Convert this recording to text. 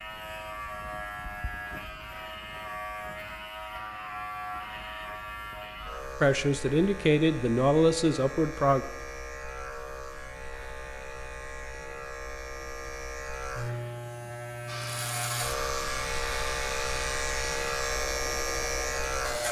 Pressures that indicated the Nautilus's upward progress.